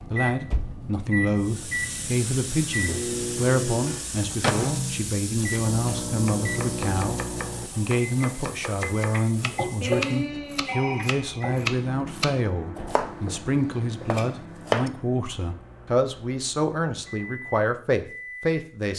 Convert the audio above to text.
The lad, nothing loath, gave her the pigeon, whereupon, as before, she bade him go and ask her mother for the cow, and gave him a potsherd whereon was written, "Kill this lad without fail, and sprinkle his blood like water." Because we so earnestly require faith. Faith, they